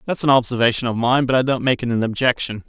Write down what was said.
That's an observation of mine, but I don't make it an objection.